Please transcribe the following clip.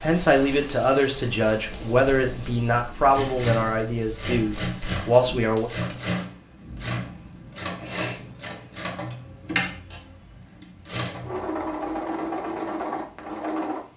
Hence I leave it to others to judge, whether it be not probable that our ideas do, whilst we are...